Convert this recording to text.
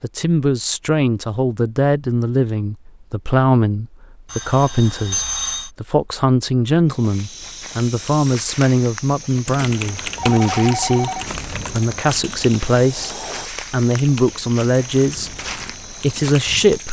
The timbers strain to hold the dead and the living, the ploughmen, the carpenters, the fox-hunting gentlemen, and the farmers smelling of mutton brandy, and greasy, and the cassocks in place, and the hymn books on the ledges. It is a ship